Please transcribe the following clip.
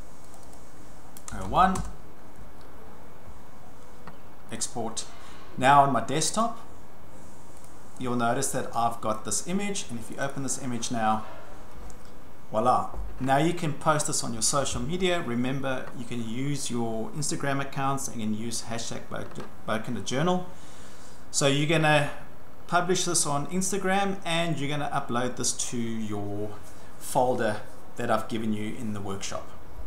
01. Export. Now on my desktop, you'll notice that I've got this image, and if you open this image now, voila. Now you can post this on your social media. Remember, you can use your Instagram accounts and you can use hashtag Bouwkunde Journal. So you're gonna publish this on Instagram and you're gonna upload this to your folder that I've given you in the workshop.